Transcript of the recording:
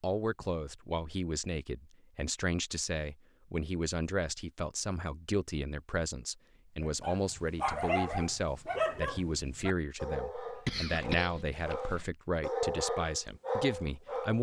All were clothed while he was naked, and strange to say, when he was undressed he felt somehow guilty in their presence, and was almost ready to believe himself that he was inferior to them, and that now they had a perfect right to despise him. Forgive me, I'm